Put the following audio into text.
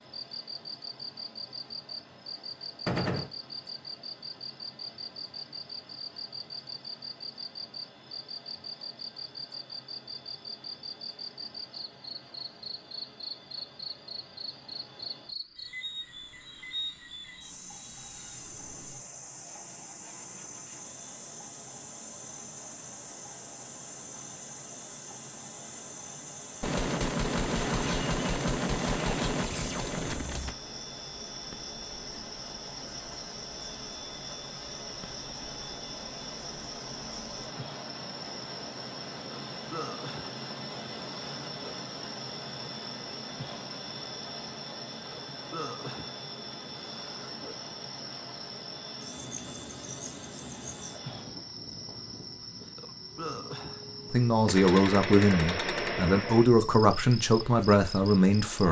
Nausea rose up within me, and an odor of corruption choked my breath. I remained firm.